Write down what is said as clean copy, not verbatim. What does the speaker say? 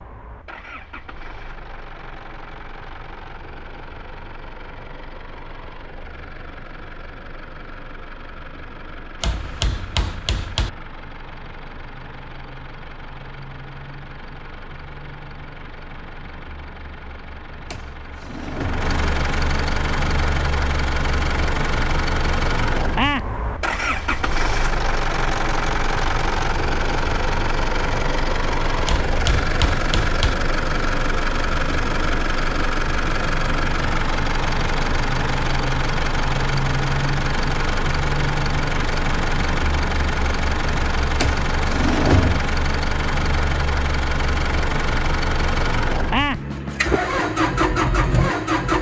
(no speech)